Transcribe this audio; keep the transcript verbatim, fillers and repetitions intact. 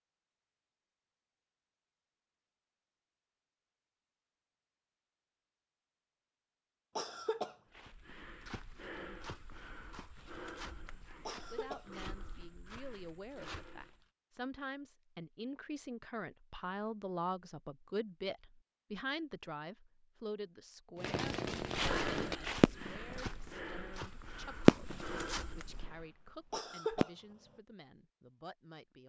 without Nans being really aware of the fact. Sometimes an increasing current piled the logs up a good bit. Behind the drive floated the square, square-sterned chuck boat, which carried cook and provisions for the men. The butt might be